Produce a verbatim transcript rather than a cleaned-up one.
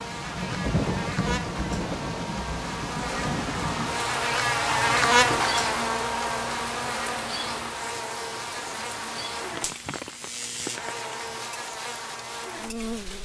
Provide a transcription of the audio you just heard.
Mm-hmm.